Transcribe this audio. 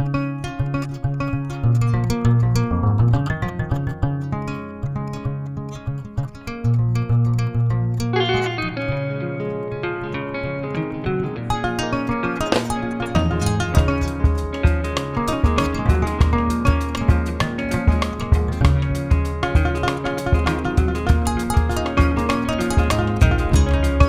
(no speech)